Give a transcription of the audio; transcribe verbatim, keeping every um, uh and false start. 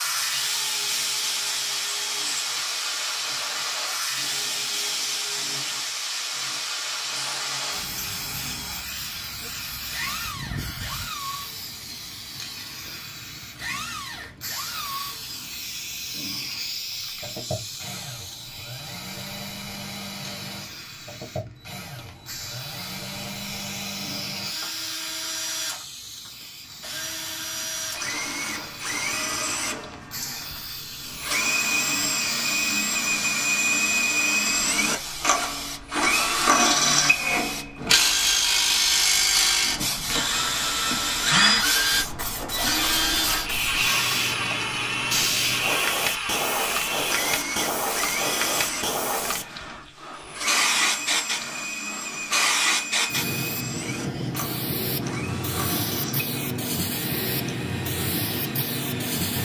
(no speech)